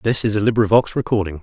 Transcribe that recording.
This is a LibriVox recording.